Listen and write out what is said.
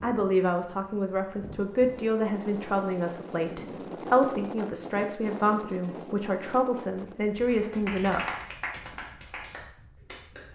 I believe I was talking with reference to a good deal that has been troubling us of late. I was thinking of the strikes we have gone through, which are troublesome and injurious things enough.